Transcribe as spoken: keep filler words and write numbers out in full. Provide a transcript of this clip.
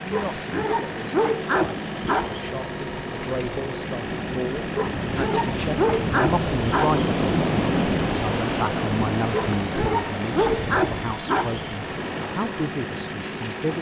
not in seconds. Sharply, the grey horse started forward, had to be checked. I mockingly grinded to the scene, so I went back on my melancholy called and reached to the house of hoping. How busy the streets and vivid